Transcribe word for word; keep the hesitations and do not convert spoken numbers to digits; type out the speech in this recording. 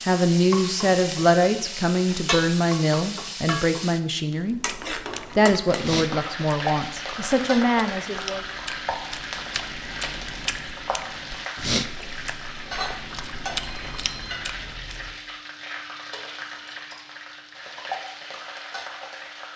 Have a new set of Luddites coming to burn my mill and break my machinery? That is what Lord Luxmore wants. Such a man as his work.